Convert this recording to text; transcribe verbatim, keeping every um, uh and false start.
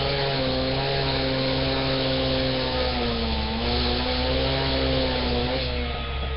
(no speech)